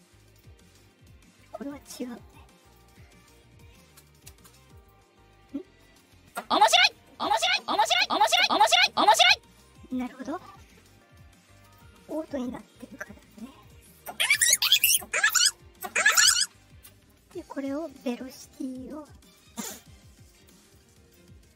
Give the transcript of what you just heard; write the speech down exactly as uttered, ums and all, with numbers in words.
これは違うね。ん？面白い面白い面白い面白い面白い面白い。なるほど。オートになってるからね。で、これをベロシティを